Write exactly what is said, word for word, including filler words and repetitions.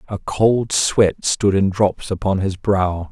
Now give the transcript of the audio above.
A cold sweat stood in drops upon his brow.